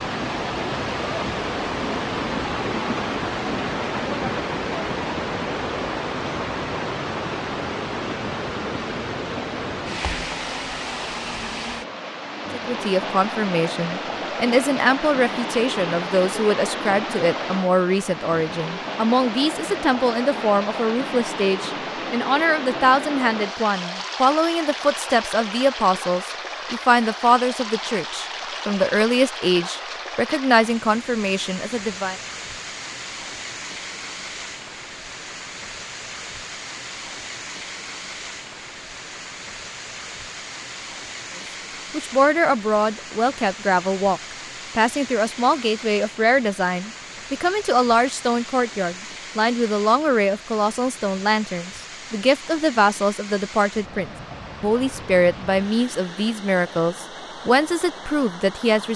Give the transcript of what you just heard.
Of confirmation, and is an ample refutation of those who would ascribe to it a more recent origin. Among these is a temple in the form of a roofless stage in honor of the thousand-handed Kwani. Following in the footsteps of the apostles, we find the fathers of the church, from the earliest age, recognizing confirmation as a divine. Which border a broad, well-kept gravel walk. Passing through a small gateway of rare design, we come into a large stone courtyard, lined with a long array of colossal stone lanterns, the gift of the vassals of the departed prince, Holy Spirit by means of these miracles, whence is it proved that he has